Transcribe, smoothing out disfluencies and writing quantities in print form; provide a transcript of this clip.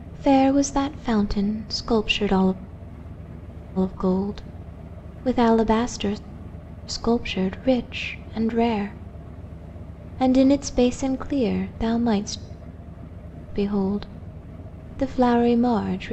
Fair was that fountain, sculptured all of gold, with alabaster sculptured, rich and rare, and in its basin clear thou mightst behold the flowery marge